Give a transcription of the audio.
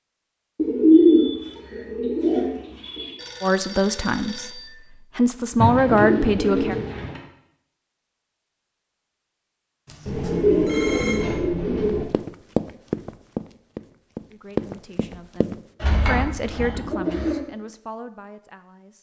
wars of those times, hence the small regard paid to a character. Great imitation of them. France adhered to Clement and was followed by its allies.